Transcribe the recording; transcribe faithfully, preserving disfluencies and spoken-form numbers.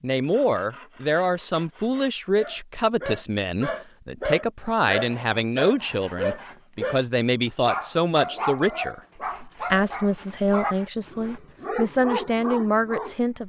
Nay more, there are some foolish rich covetous men that take a pride in having no children, because they may be thought so much the richer," asked Missus Hale anxiously, misunderstanding Margaret's hint of